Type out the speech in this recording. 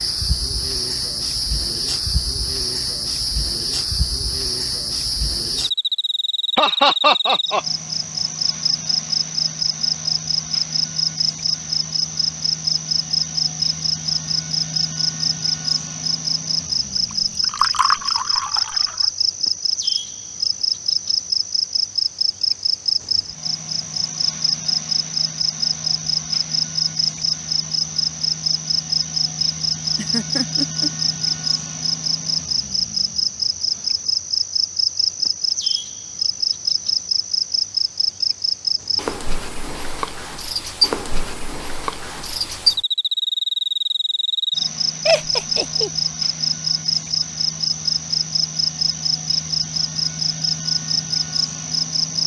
(no speech)